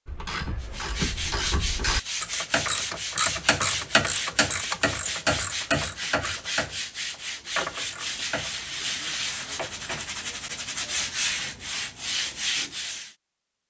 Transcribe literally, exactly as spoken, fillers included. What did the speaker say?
(no speech)